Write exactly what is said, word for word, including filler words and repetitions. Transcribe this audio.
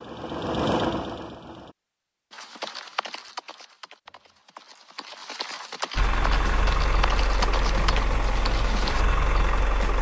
(no speech)